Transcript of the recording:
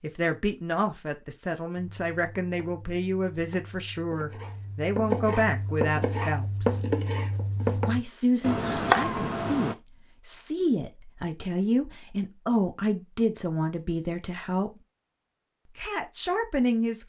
If they're beaten off at the settlements, I reckon they will pay you a visit for sure. They won't go back without scalps." Why, Susan, I could see it, I tell you, and oh, I did so want to be there to help. "Cat sharpening his